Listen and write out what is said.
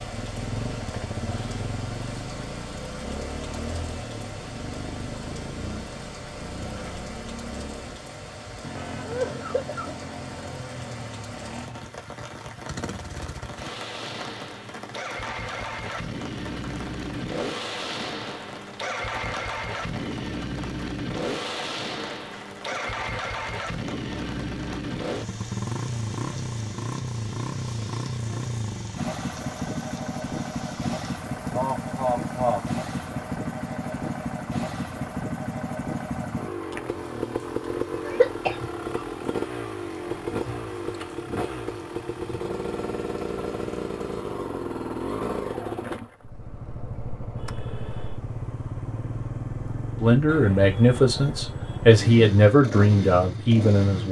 Splendor and magnificence as he had never dreamed of even in his